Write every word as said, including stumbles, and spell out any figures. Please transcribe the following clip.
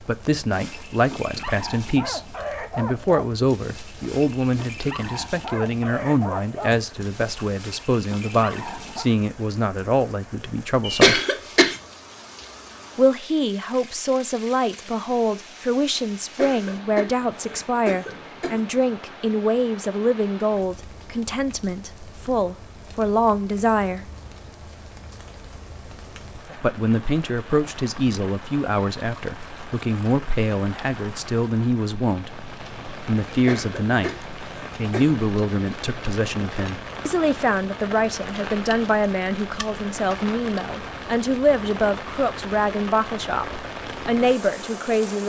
But this night likewise passed in peace, and before it was over the old woman had taken to speculating in her own mind as to the best way of disposing of the body, seeing it was not at all likely to be troublesome. Will he, hope's source of light, behold fruition spring where doubts expire, and drink in waves of living gold contentment full for long desire? But when the painter approached his easel a few hours after, looking more pale and haggard still than he was wont, in the fears of the night, a new bewilderment took possession of him. Easily found that the writing had been done by a man who called himself Nemo, and who lived above Crook's rag and bottle shop, a neighbor to Crazy